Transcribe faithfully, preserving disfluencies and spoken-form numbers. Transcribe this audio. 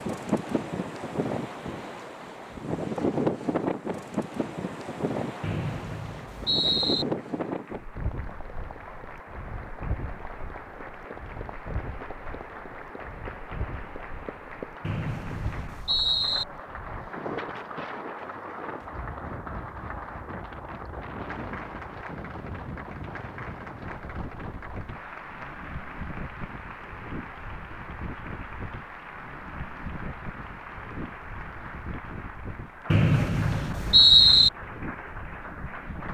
(no speech)